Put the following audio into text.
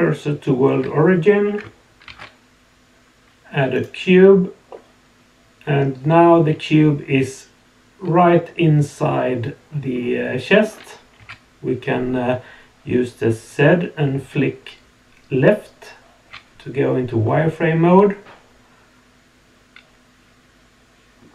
cursor to world origin, add a cube, and now the cube is right inside the chest. We can use the Z and flick left to go into wireframe mode.